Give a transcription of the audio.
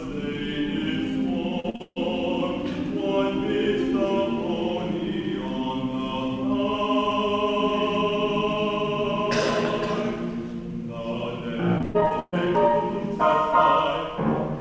(no speech)